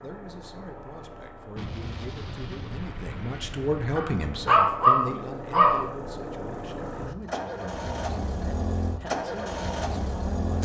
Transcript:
There was a sorry prospect for his being able to do anything much toward helping himself from the unenviable situation in which he had been placed. Patsy was on his far